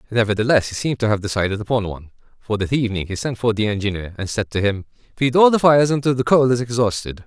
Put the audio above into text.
Nevertheless, he seemed to have decided upon one. For that evening he sent for the engineer and said to him, "Feed all the fires until the coal is exhausted.